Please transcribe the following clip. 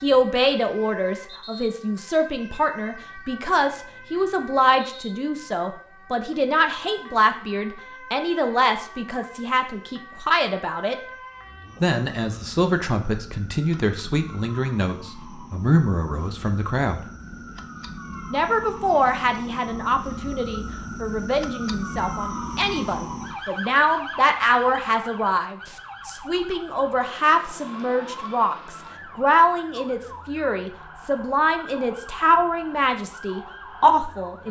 He obeyed the orders of his usurping partner because he was obliged to do so, but he did not hate Blackbeard any the less because he had to keep quiet about it. Then, as the silver trumpets continued their sweet lingering notes, a murmur arose from the crowd. Never before had he had an opportunity for revenging himself on anybody, but now that hour has arrived. Sweeping over half-submerged rocks, growling in its fury, sublime in its towering majesty, awful in